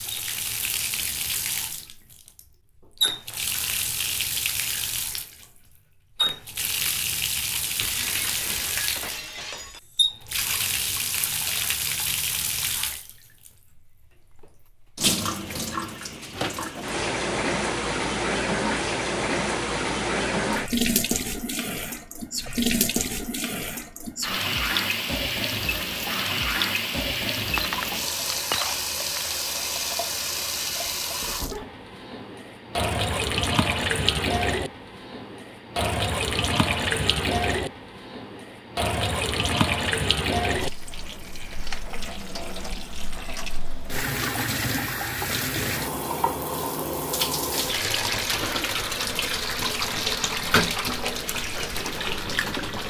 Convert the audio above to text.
(no speech)